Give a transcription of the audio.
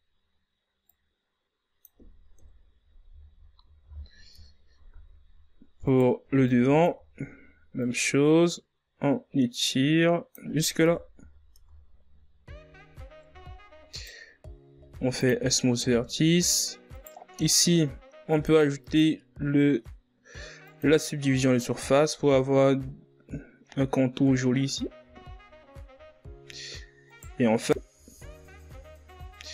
Pour le devant, même chose, on étire jusque là. On fait un smooth vertex. Ici, on peut ajouter la subdivision de surface pour avoir un contour joli ici. Et enfin,